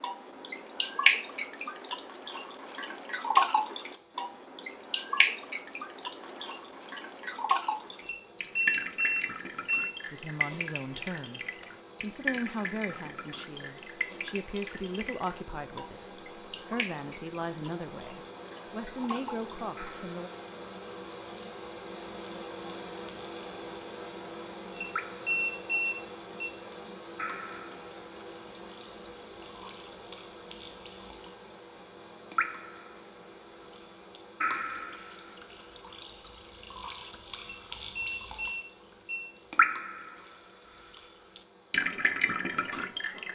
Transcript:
Him on his own terms. Considering how very handsome she is, she appears to be little occupied with it. Her vanity lies another way. Weston may grow cross from the